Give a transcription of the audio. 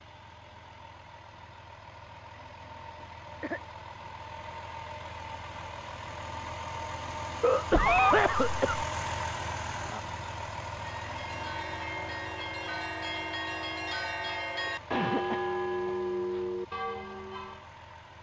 (no speech)